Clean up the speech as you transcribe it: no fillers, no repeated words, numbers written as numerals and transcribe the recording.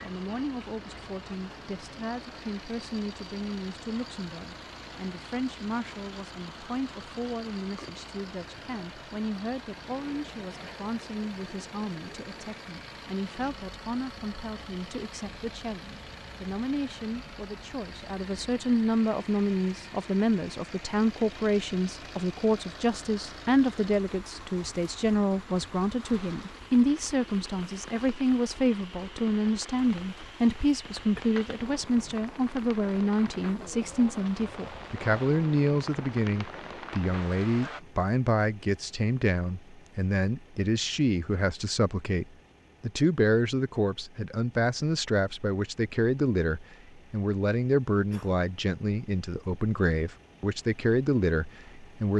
On the morning of August 14th, D'Estrades came personally to bring the news to Luxembourg, and the French marshal was on the point of forwarding the message to the Dutch camp when he heard that Orange was advancing with his army to attack him, and he felt that honor compelled him to accept the challenge. The nomination, or the choice out of a certain number of nominees of the members of the town corporations, of the courts of justice, and of the delegates to the States General, was granted to him. In these circumstances everything was favourable to an understanding, and peace was concluded at Westminster on February 19, 1674. The cavalier kneels at the beginning, the young lady by and by gets tamed down, and then it is she who has to supplicate. The two bearers of the corpse had unfastened the straps by which they carried the litter, and were letting their burden glide gently into the open grave,